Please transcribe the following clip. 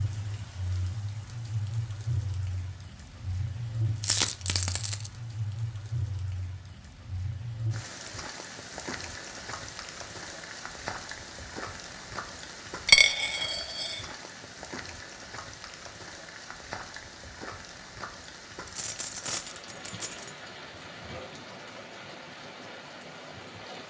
(no speech)